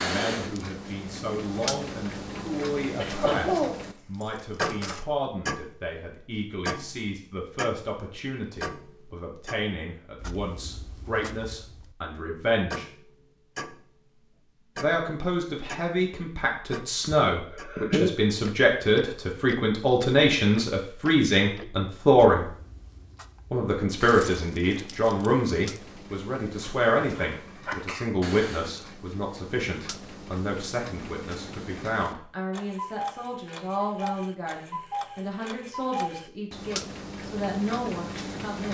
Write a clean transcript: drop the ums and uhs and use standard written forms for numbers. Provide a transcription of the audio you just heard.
Men who have been so long and cruelly oppressed might have been pardoned if they had eagerly seized the first opportunity of obtaining at once greatness and revenge. They are composed of heavy, compacted snow, which has been subjected to frequent alternations of freezing and thawing. One of the conspirators, indeed, John Rumsey, was ready to swear anything, but a single witness was not sufficient, and no second witness could be found. Army and set soldiers all round the garden, and 100 soldiers to each gate, so that no one could come in.